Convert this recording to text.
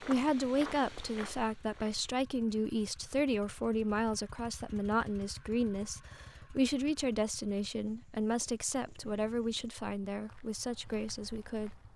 We had to wake up to the fact that by striking due east 30 or 40 miles across that monotonous greenness, we should reach our destination and must accept whatever we should find there with such grace as we could.